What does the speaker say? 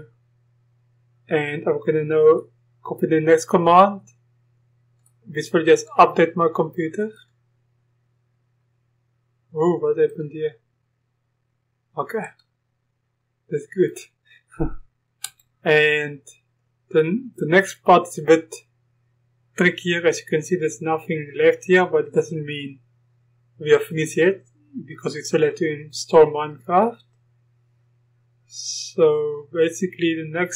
and I'm gonna now copy the next command. This will just update my computer. Oh, what happened here? Okay, that's good. And the next part is a bit trickier. As you can see, there's nothing left here, but it doesn't mean we are finished yet, because we still have to install Minecraft. So basically the next